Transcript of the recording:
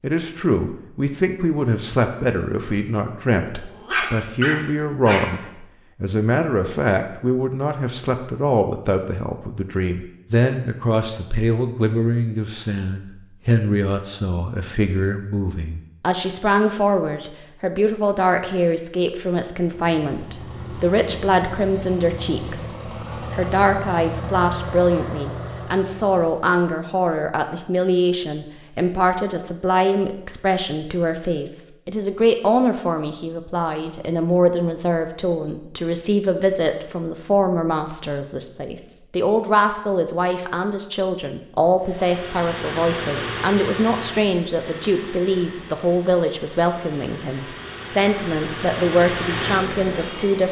It is true, we think we would have slept better if we had not dreamt, but here we are wrong. As a matter of fact, we would not have slept at all without the help of the dream." Then, across the pale glimmering of sand, Henriot saw a figure moving. As she sprang forward, her beautiful dark hair escaped from its confinement. The rich blood crimsoned her cheeks. Her dark eyes flashed brilliantly, and sorrow, anger, horror at the humiliation imparted a sublime expression to her face. "It is a great honour for me," he replied, in a more than reserved tone, "to receive a visit from the former master of this place. The old rascal, his wife, and his children, all possessed powerful voices, and it was not strange that the Duke believed the whole village was welcoming him. Sentiment that they were to be champions of tout de